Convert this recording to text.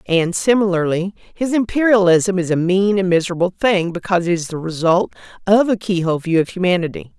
And similarly, his imperialism is a mean and miserable thing because it is the result of a keyhole view of humanity.